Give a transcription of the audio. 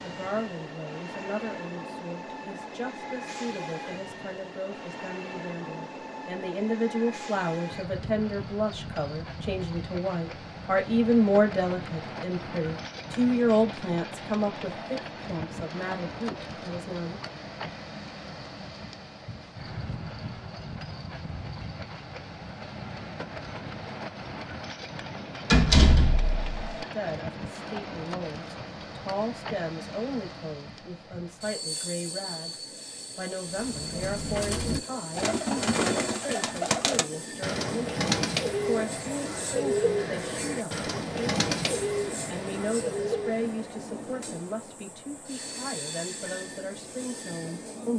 The garland rose, another old sort, is just as suitable for this kind of growth as Gambia, and the individual flowers of a tender blush color, changing to white, are even more delicate and pretty. 2-year-old plants come up with thick clumps of matted root that is known. Instead of the stately molds, tall stems only clothed with unsightly gray rags. By November, they are 4 inches high and straight and curious during the winter, for as soon as spring comes, they shoot up, and we know that the spray used to support them must be 2 feet higher than for those that are spring-sown.